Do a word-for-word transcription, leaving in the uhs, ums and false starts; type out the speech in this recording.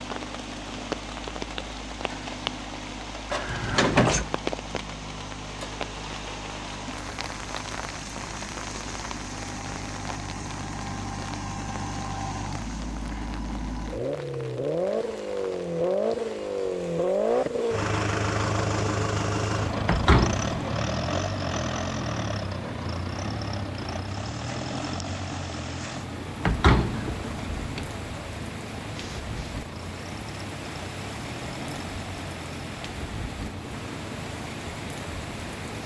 (no speech)